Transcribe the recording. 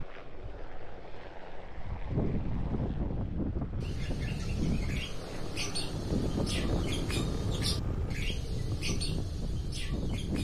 (no speech)